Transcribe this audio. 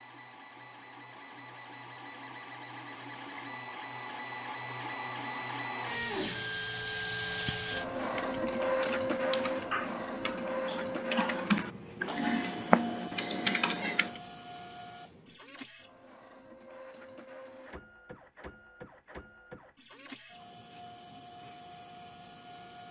(no speech)